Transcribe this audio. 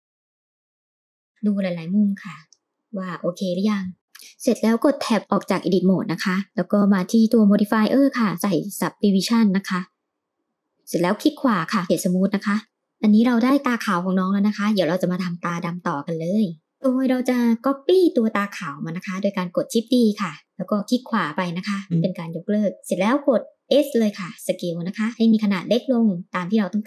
ดูหลายๆมุมค่ะว่าโอเคหรือยังเสร็จแล้วกดแท็บออกจาก Edit Mode นะคะแล้วก็มาที่ตัว Modifier ค่ะใส่ Subdivision นะคะเสร็จแล้วคลิกขวาค่ะ Shade Smooth นะคะอันนี้เราได้ตาขาวของน้องแล้วนะคะเดี๋ยวเราจะมาทำตาดำต่อกันเลยโดยเราจะ Copy ตัวตาขาวมานะคะโดยการกด Shift D ค่ะแล้วก็คลิกขวาไปนะคะเป็นการยกเลิกเสร็จแล้วกด S เลยค่ะ Scale นะคะให้มีขนาดเล็กลงตามที่เราต้อง